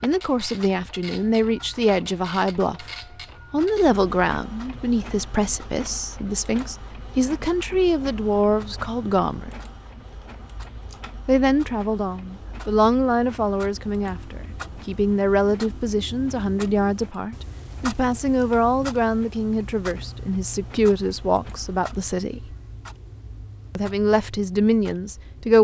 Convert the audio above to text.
In the course of the afternoon they reached the edge of a high bluff. On the level ground, beneath this precipice, said the Sphinx, is the country of the dwarfs called Gaumers. They then traveled on, the long line of followers coming after, keeping their relative positions 100 yards apart, and passing over all the ground the King had traversed in his circuitous walks about the city. Having left his dominions to go